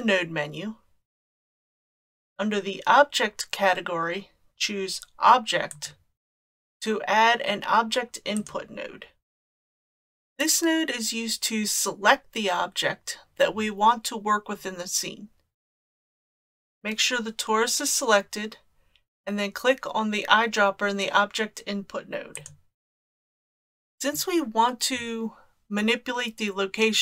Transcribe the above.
Node menu. Under the Object category, choose Object to add an Object Input node. This node is used to select the object that we want to work within the scene. Make sure the torus is selected, and then click on the eyedropper in the Object Input node. Since we want to manipulate the location